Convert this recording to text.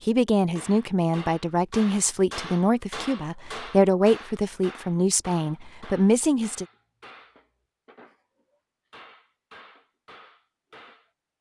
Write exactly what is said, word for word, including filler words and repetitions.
He began his new command by directing his fleet to the north of Cuba, there to wait for the fleet from New Spain, but missing his